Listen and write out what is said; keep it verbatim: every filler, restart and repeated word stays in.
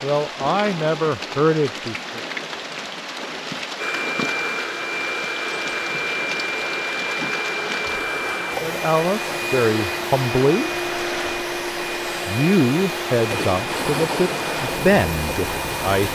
Well, I never heard it before. Said Alice very humbly. You had got to the fifth bend, I